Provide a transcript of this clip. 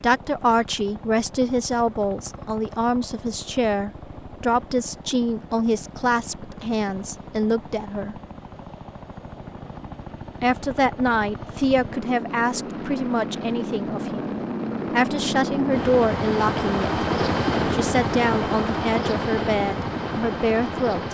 Dr. Archie rested his elbows on the arms of his chair, dropped his chin on his clasped hands, and looked at her. After that night Thea could have asked pretty much anything of him. After shutting her door and locking it, she sat down on the edge of her bed, her bare throat